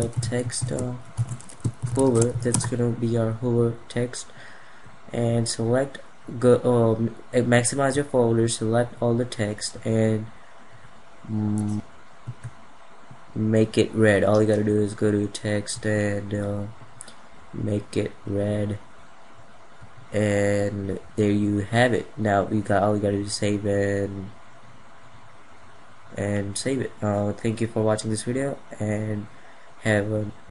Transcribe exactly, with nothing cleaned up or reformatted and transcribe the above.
text uh, hover. That's gonna be our hover text, and select go um, maximize your folder, select all the text, and mm, make it red. All you gotta do is go to text and uh, make it red, and there you have it. Now you got all you gotta do is save and and save it. Uh, thank you for watching this video, and have a